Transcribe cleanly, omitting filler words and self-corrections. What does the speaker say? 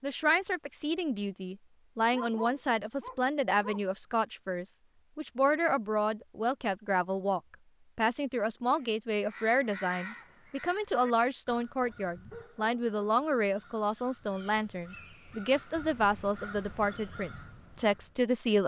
The shrines are of exceeding beauty, lying on one side of a splendid avenue of Scotch firs, which border a broad, well kept gravel walk. Passing through a small gateway of rare design, we come into a large stone courtyard, lined with a long array of colossal stone lanterns, the gift of the vassals of the departed prince. Text to the seal